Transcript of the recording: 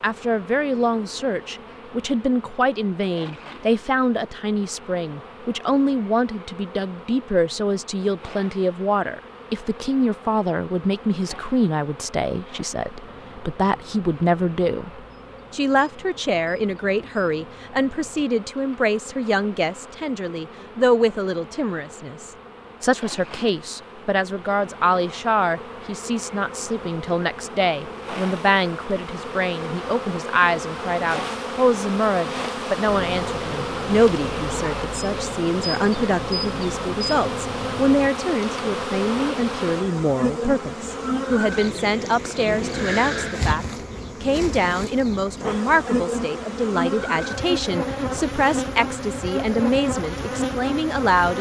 After a very long search, which had been quite in vain, they found a tiny spring, which only wanted to be dug deeper so as to yield plenty of water. "If the king your father would make me his queen, I would stay," she said, "but that he would never do." She left her chair in a great hurry and proceeded to embrace her young guest tenderly, though with a little timorousness. Such was her case, but as regards Ali Shar, he ceased not sleeping till next day. When the bang quitted his brain, he opened his eyes and cried out, "O Zumurrud," but no one answered him. Nobody can assert that such scenes are unproductive of useful results when they are turned to a plainly and purely moral purpose. Who had been sent upstairs to announce the fact, came down in a most remarkable state of delighted agitation, suppressed ecstasy and amazement, exclaiming aloud